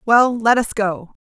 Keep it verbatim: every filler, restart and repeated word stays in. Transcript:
Well, let us go.